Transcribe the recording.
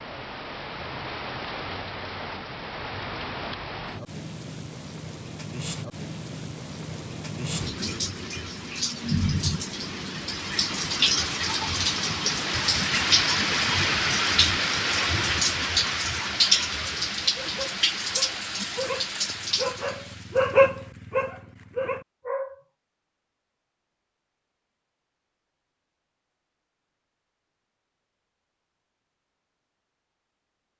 (no speech)